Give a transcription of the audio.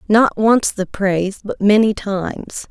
not once the praise, but many times.